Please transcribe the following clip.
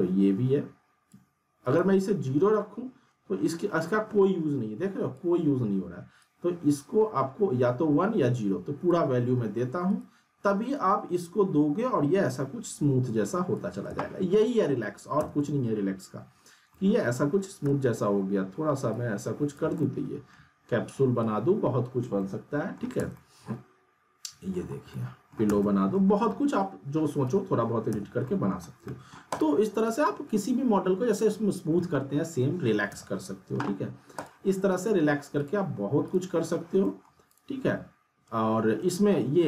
तो ये भी है। अगर मैं इसे 0 रखूं तो इसका कोई यूज नहीं है, देख रहे हो कोई यूज नहीं हो रहा है। तो इसको आपको या तो 1 या 0 तो पूरा वैल्यू मैं देता हूं, तभी आप इसको दोगे और ये ऐसा कुछ स्मूथ जैसा होता चला जाएगा। यही है रिलैक्स, और कुछ नहीं है रिलैक्स का, कि ये ऐसा कुछ स्मूथ जैसा हो गया। थोड़ा सा मैं ऐसा कुछ कर दूं तो ये कैप्सूल बना दूं, बहुत कुछ बन सकता है। ठीक है, ये देखिए पिलो बना दो, बहुत कुछ आप जो सोचो थोड़ा बहुत एडिट करके बना सकते हो। तो इस तरह से आप किसी भी मॉडल को जैसे इसमें स्मूथ करते हैं सेम रिलैक्स कर सकते हो। ठीक है, इस तरह से रिलैक्स करके आप बहुत कुछ कर सकते हो। ठीक है, और इसमें ये